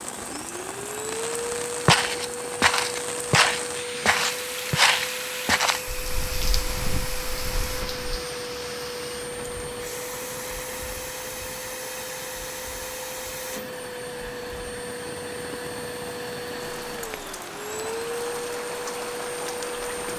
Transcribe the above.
(no speech)